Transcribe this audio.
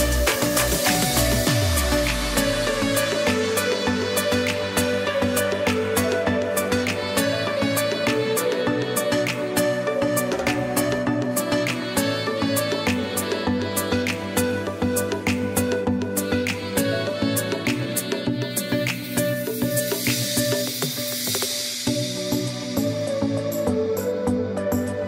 (no speech)